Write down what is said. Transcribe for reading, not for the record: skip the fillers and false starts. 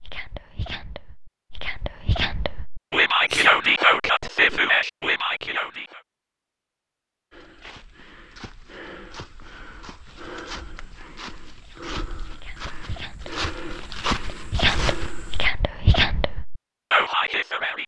Oh, hi, it's Ferrari.